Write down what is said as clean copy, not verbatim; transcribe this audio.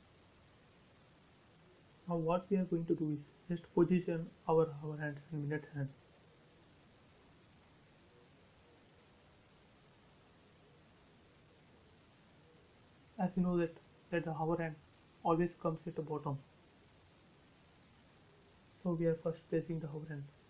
Now what we are going to do is just position our hour hands and minute hands. As you know that the hour hand always comes at the bottom. So we are first placing the hour hand